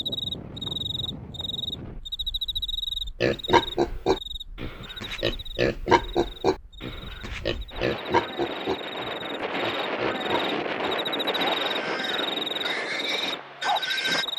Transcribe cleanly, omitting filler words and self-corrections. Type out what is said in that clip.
(no speech)